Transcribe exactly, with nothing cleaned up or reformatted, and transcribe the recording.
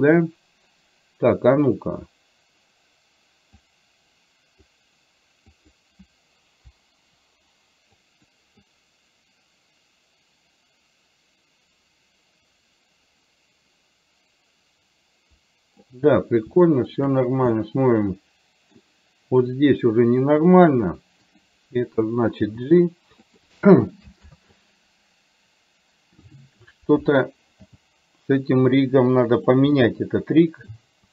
Да? Так, а ну-ка. Да, прикольно, все нормально. Смотрим. Вот здесь уже ненормально. Это значит G. Что-то с этим ригом надо поменять, этот риг.